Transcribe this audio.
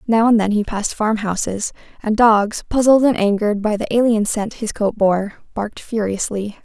Now and then he passed farmhouses, and dogs, puzzled and angered by the alien scent his coat bore, barked furiously.